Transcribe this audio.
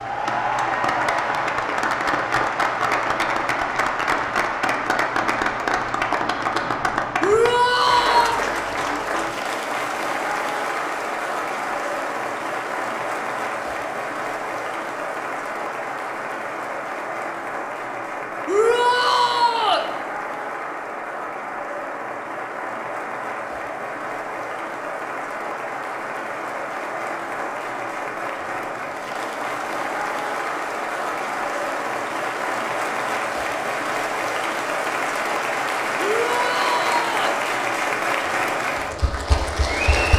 (no speech)